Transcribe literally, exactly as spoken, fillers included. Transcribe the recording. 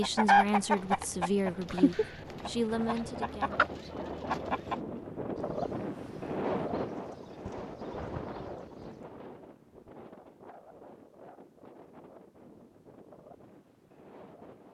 were answered with severe rebuke. She lamented again.